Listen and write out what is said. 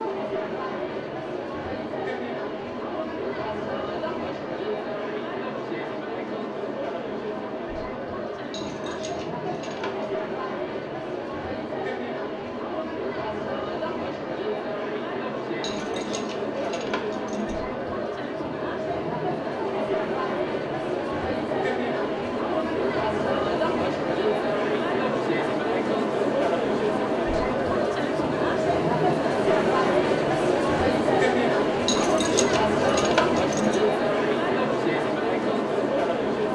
(no speech)